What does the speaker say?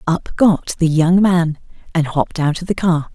Up got the young man and hopped out of the car.